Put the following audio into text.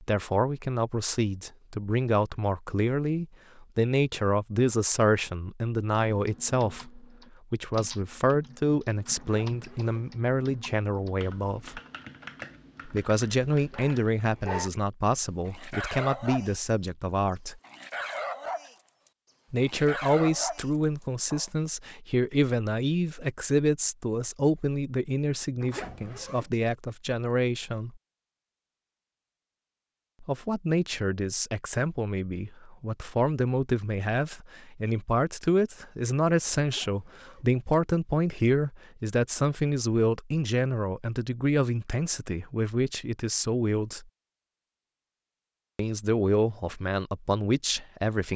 Therefore, we can now proceed to bring out more clearly the nature of this assertion and denial itself, which was referred to and explained in a merely general way above. Because a genuine enduring happiness is not possible, it cannot be the subject of art. Nature, always true and consistent, here even naive, exhibits to us openly the inner significance of the act of generation. Of what nature this example may be, what form the motive may have, and impart to it, is not essential. The important point here is that something is willed in general and the degree of intensity with which it is so willed. Means the will of man upon which everything